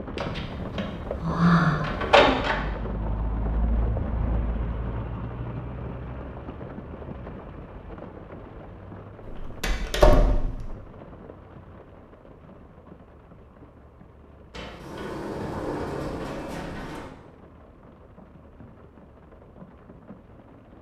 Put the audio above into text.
(no speech)